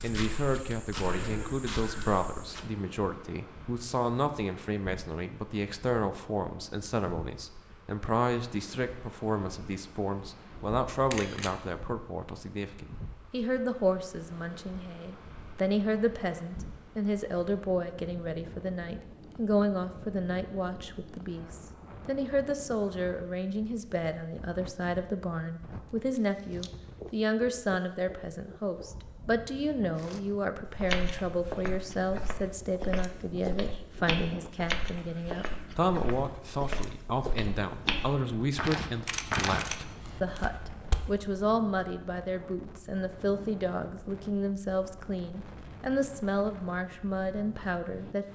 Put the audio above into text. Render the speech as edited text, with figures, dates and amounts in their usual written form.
In the third category he included those brothers, the majority, who saw nothing in Freemasonry but the external forms and ceremonies, and prized the strict performance of these forms without troubling about their purport or significance. He heard the horses munching hay. Then he heard the peasant and his elder boy getting ready for the night, going off for the night watch with the beasts. Then he heard the soldier arranging his bed on the other side of the barn, with his nephew, the younger son of their peasant host. "But do you know you are preparing trouble for yourself?" said Stepan Arkadyevitch, finding his cap and getting up. Tom walked thoughtfully up and down. Others whispered and laughed. The hut, which was all muddied by their boots and the filthy dogs licking themselves clean, and the smell of marsh mud and powder that